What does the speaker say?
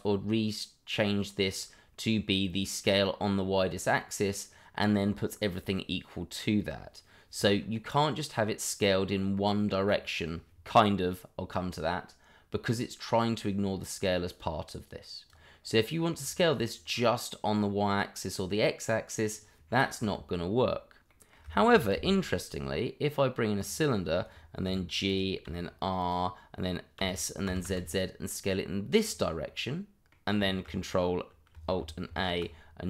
or rechange this to be the scale on the widest axis, and then puts everything equal to that. So you can't just have it scaled in one direction, kind of, I'll come to that, because it's trying to ignore the scale as part of this. So if you want to scale this just on the y-axis or the x-axis, that's not going to work. However, interestingly, if I bring in a cylinder and then G and then R and then S and then ZZ and scale it in this direction, and then Control Alt and A and